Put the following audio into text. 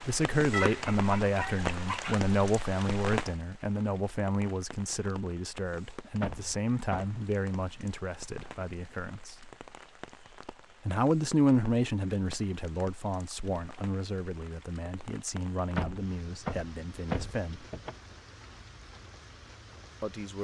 This occurred late on the Monday afternoon, when the Noble family were at dinner, and the Noble family was considerably disturbed, and at the same time very much interested by the occurrence. And how would this new information have been received had Lord Fawn sworn unreservedly that the man he had seen running out of the mews had been Phineas Finn? But these were